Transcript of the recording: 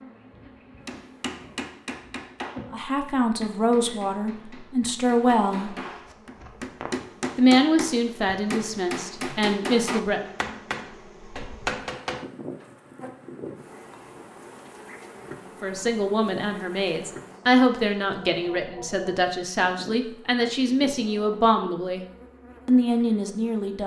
A half-ounce of rose water, and stir well. The man was soon fed and dismissed, and Miss Lebrett. For a single woman and her maids. I hope they're not getting written, said the Duchess savagely, and that she's missing you abominably. And the onion is nearly done.